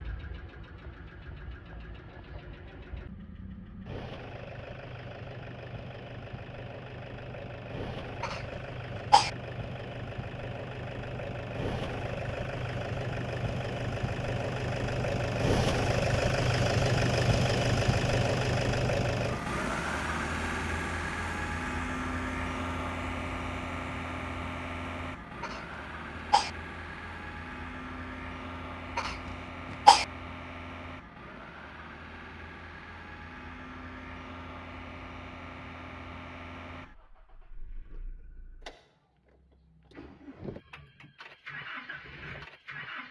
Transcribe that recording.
(no speech)